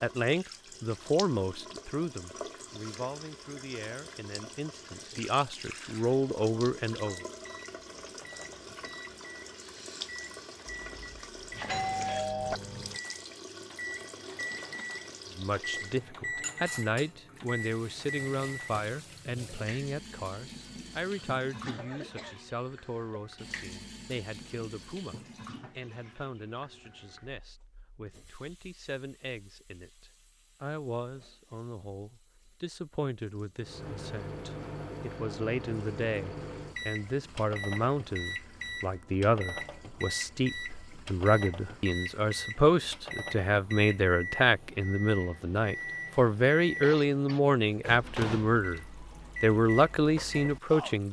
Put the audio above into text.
At length the foremost threw them, revolving through the air in an instant. The ostrich rolled over and over. Much difficulty. At night, when they were sitting around the fire and playing at cards, I retired to view such a Salvatore Rosa scene. They had killed a puma and had found an ostrich's nest with 27 eggs in it. I was, on the whole, disappointed with this ascent. It was late in the day, and this part of the mountain, like the other, was steep and rugged. Indians are supposed to have made their attack in the middle of the night, for very early in the morning after the murder, they were luckily seen approaching